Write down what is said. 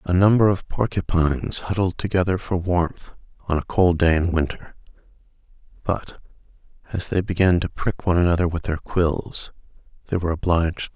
A number of porcupines huddled together for warmth on a cold day in winter. But, as they began to prick one another with their quills, they were obliged